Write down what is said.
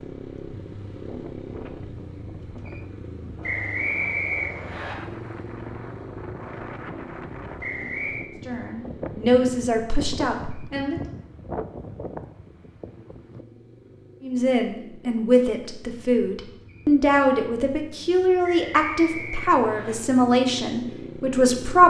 Stern. Noses are pushed up and streams in, and with it the food. Endowed it with a peculiarly active power of assimilation, which was probably